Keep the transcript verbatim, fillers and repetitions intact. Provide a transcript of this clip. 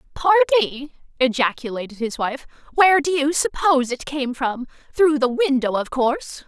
"Party?" ejaculated his wife. "Where do you suppose it came from? Through the window, of course."